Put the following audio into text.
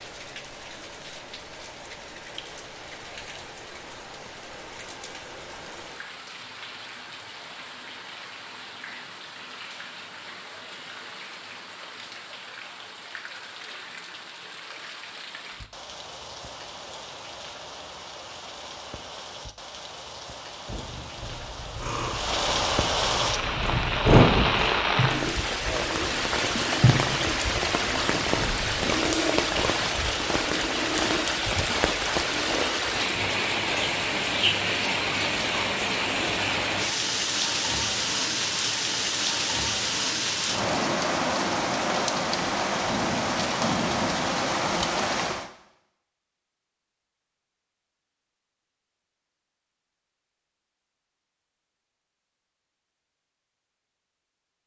(no speech)